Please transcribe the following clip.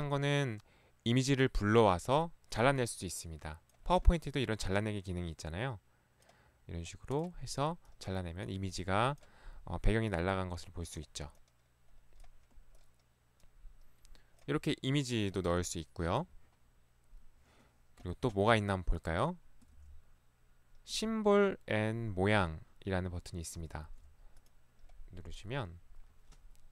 거는 이미지를 불러와서 잘라낼 수도 있습니다. 파워포인트에도 이런 잘라내기 기능이 있잖아요. 이런 식으로 해서 잘라내면 이미지가 배경이 날아간 것을 볼 수 있죠. 이렇게 이미지도 넣을 수 있고요. 그리고 또 뭐가 있나 한번 볼까요? 심볼 앤 모양이라는 버튼이 있습니다. 누르시면